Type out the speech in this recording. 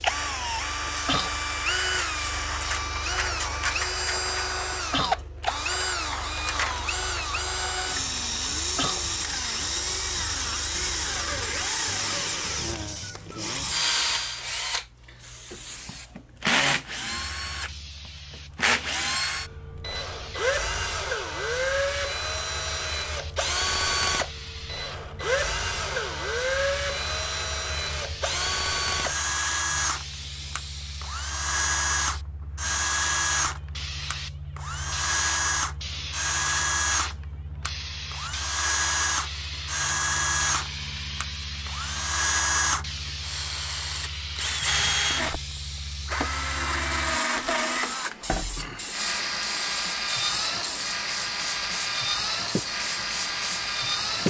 (no speech)